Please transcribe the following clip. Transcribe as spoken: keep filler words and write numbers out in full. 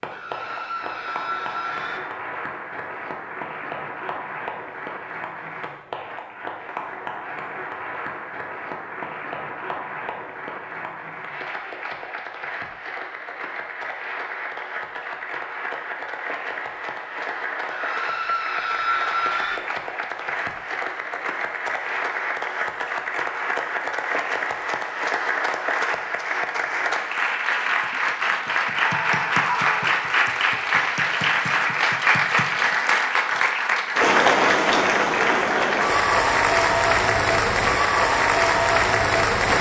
(no speech)